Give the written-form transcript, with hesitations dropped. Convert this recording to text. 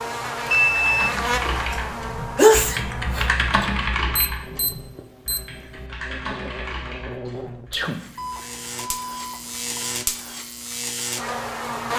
(no speech)